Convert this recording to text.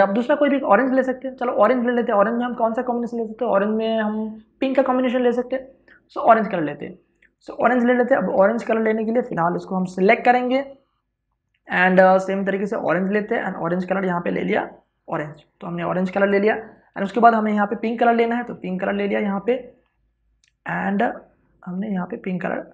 आप दूसरा कोई भी ऑरेंज ले सकते हैं, चलो ऑरेंज ले लेते हैं। ऑरेंज में हम कौन सा कॉम्बिनेशन ले सकते हैं, ऑरेंज में हम पिंक का कॉम्बिनेशन ले सकते हैं। सो ऑरेंज कलर लेते हैं, सो ऑरेंज ले लेते हैं। अब ऑरेंज कलर लेने के लिए फिलहाल इसको हम सिलेक्ट करेंगे एंड सेम तरीके से ऑरेंज लेते हैं एंड ऑरेंज कलर यहाँ पे ले लिया ऑरेंज, तो हमने ऑरेंज कलर ले लिया। एंड उसके बाद हमें यहाँ पे पिंक कलर लेना है, तो पिंक कलर ले लिया यहाँ पे एंड हमने यहाँ पे पिंक कलर